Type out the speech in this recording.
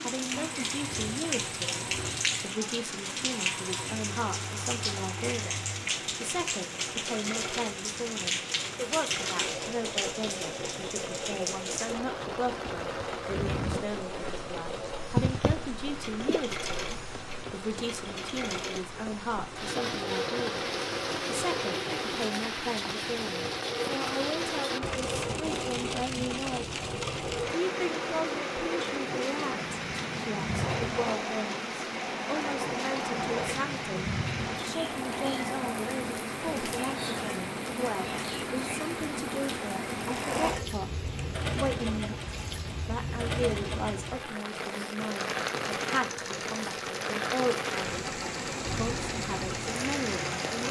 But in my producing unison, the producing humans with his own heart was something like order. The second became more plain before him. It was perhaps no great wonder that he could prepare one so much above the external to his blood. Having broken duty nearest to him, the producing human with his own heart was something like order. The second became more plain before him. So I went out into the street one rainy night. Do you think God will punish me for that? She asked, with wild words, almost amounting to insanity, shaking Jane's arm and over his force and answered him. Well, there's something to do for it. I forgot, Tot. Wait a minute. That idea would rise uppermost in his mind, and had to be combated in all kinds of faults and habits of many of them.